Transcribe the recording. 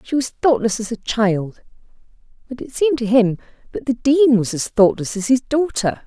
She was thoughtless as a child. But it seemed to him that the Dean was as thoughtless as his daughter.